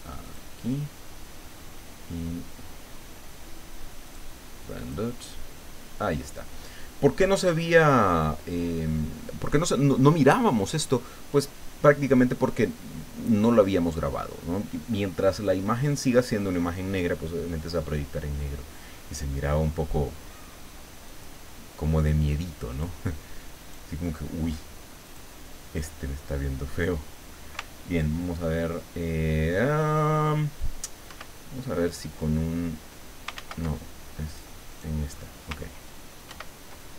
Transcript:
Aqui. Y ahí está. ¿Por qué no se había, por qué no mirábamos esto? Pues prácticamente porque no lo habíamos grabado, ¿no? Mientras la imagen siga siendo una imagen negra, pues obviamente se va a proyectar en negro. Y se miraba un poco como de miedito, ¿no? Así como que, uy, este me está viendo feo. Bien, vamos a ver. Vamos a ver si con un... No, es en esta. Ok.